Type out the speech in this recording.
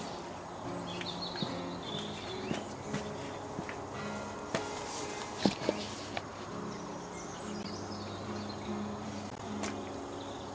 (no speech)